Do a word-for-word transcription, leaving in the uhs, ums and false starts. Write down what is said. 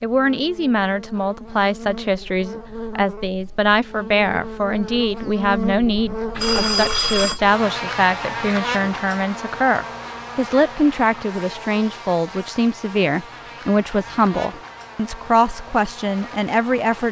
It were an easy matter to multiply such histories as these, but I forbear, for indeed we have no need of such to establish the fact that premature interments occur. His lip contracted with a strange fold which seemed severe, and which was humble. Cross question and every effort